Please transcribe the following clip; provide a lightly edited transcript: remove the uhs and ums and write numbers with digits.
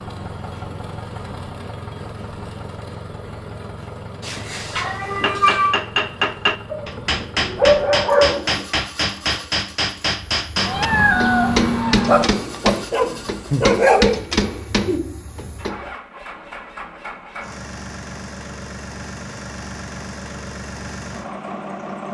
(no speech)